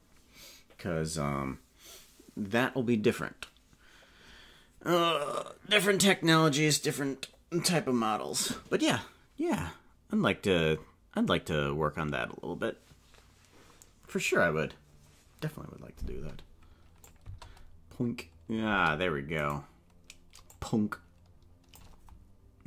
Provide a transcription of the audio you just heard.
because that will be different. Different technologies, different type of models. But yeah, I'd like to work on that a little bit. For sure I would. Definitely would like to do that. Punk. Ah, there we go. Punk.